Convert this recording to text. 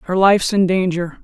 Her life's in danger.